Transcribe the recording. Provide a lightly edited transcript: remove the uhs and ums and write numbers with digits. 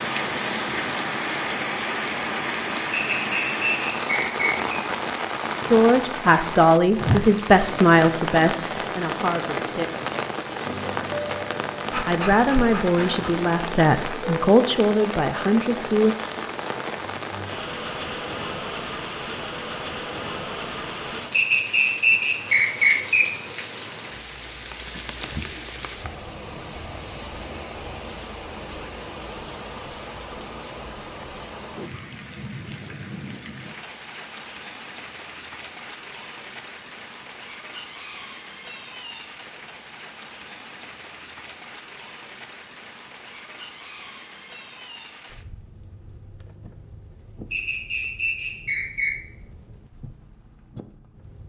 George asked Dolly, with his best smile for Bess and a Harvard stick. I'd rather my boy should be laughed at and cold-shouldered by 100 foolish...